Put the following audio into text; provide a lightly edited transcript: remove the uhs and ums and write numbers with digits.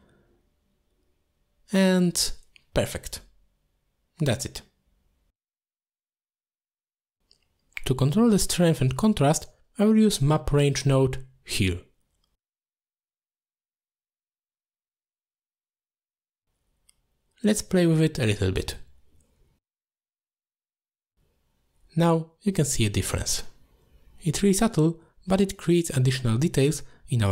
And perfect. That's it. To control the strength and contrast, I will use map range node here. Let's play with it a little bit. Now you can see a difference. It's really subtle, but it creates additional details in our